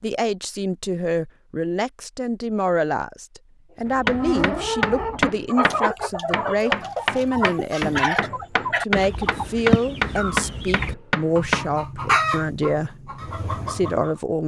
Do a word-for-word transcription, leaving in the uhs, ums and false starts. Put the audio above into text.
The age seemed to her relaxed and demoralized, and I believe she looked to the influx of the great feminine element to make it feel and speak more sharply. "My dear," said Olive Orme.